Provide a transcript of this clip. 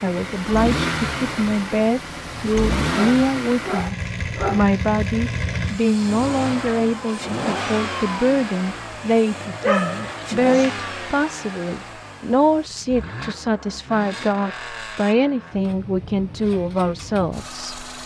I was obliged to keep my bedroom near working, my body being no longer able to support the burden laid upon me. Very possibly, nor seek to satisfy God by anything we can do of ourselves.